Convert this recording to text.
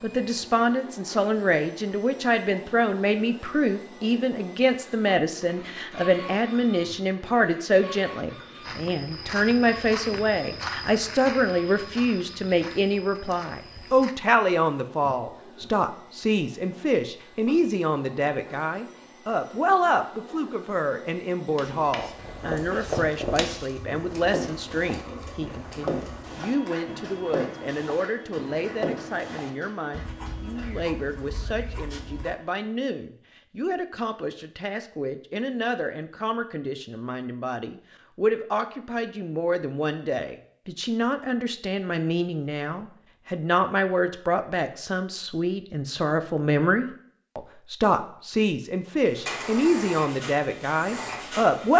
But the despondence and sullen rage into which I had been thrown made me proof even against the medicine of an admonition imparted so gently; and, turning my face away, I stubbornly refused to make any reply. "Oh, tally on the fall! Stop, seize, and fish, and easy on the davit guy! Up, well up, the fluke of her, and inboard haul!" Unrefreshed by sleep and with lessened strength, he continued, "You went to the woods, and in order to allay that excitement in your mind, you labored with such energy that by noon you had accomplished a task which, in another and calmer condition of mind and body, would have occupied you more than one day." Did she not understand my meaning now? Had not my words brought back some sweet and sorrowful memory? "Stop, seize, and fish, and easy on the davit guy! Up, well